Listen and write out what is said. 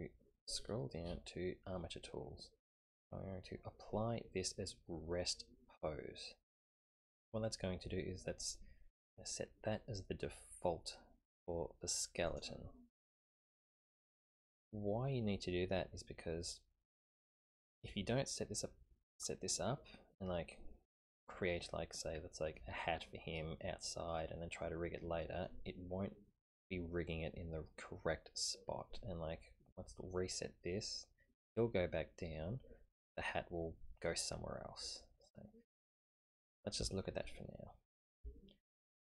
scroll down to armature tools. I'm going to apply this as rest pose. What that's going to do is that's set that as the default for the skeleton. Why you need to do that is because if you don't set this up and like create like say that's like a hat for him outside and then try to rig it later, it won't be rigging it in the correct spot, and like once we reset this, it'll go back down, the hat will go somewhere else. So let's just look at that for now.